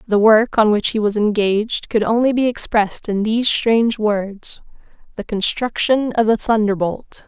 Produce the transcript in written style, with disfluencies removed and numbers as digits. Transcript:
The work on which he was engaged could only be expressed in these strange words: the construction of a thunderbolt.